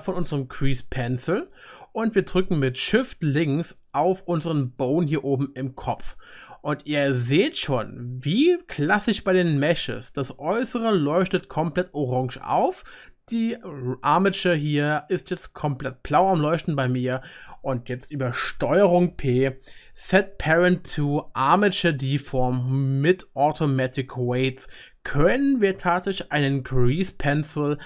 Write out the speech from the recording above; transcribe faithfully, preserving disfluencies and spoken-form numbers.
von unserem Crease Pencil und wir drücken mit Shift links auf unseren Bone hier oben im Kopf. Und ihr seht schon, wie klassisch bei den Meshes, das Äußere leuchtet komplett orange auf, die Armature hier ist jetzt komplett blau am Leuchten bei mir und jetzt über Steuerung P, Set Parent to Armature Deform mit Automatic Weights können wir tatsächlich einen Crease Pencil